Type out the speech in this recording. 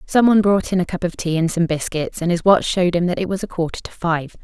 Someone brought in a cup of tea and some biscuits, and his watch showed him that it was 4:45.